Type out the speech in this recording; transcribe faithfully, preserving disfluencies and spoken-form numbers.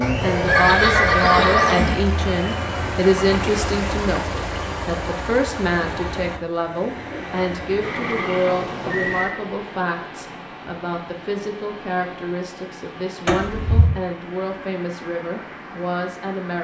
and the goddess of water at each end, it is interesting to note that the first man to take the level and give to the world remarkable facts about the physical characteristics of this wonderful and world-famous river was an American.